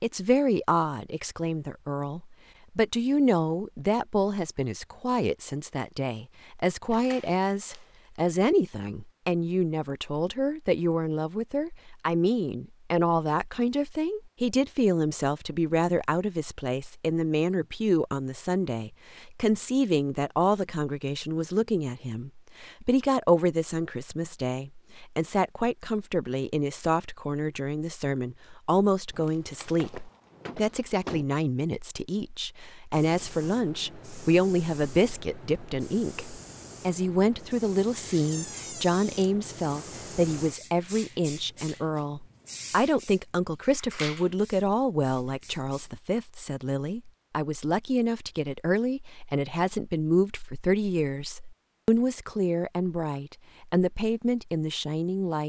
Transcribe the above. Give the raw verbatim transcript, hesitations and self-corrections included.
"It's very odd," exclaimed the Earl. "But do you know, that bull has been as quiet since that day, as quiet as as anything." "And you never told her that you were in love with her, I mean, and all that kind of thing?" He did feel himself to be rather out of his place in the manor pew on the Sunday, conceiving that all the congregation was looking at him. But he got over this on Christmas Day, and sat quite comfortably in his soft corner during the sermon, almost going to sleep. That's exactly nine minutes to each, and as for lunch, we only have a biscuit dipped in ink. As he went through the little scene, John Ames felt that he was every inch an earl. "I don't think Uncle Christopher would look at all well like Charles the Fifth," said Lily. "I was lucky enough to get it early, and it hasn't been moved for thirty years." The moon was clear and bright, and the pavement in the shining light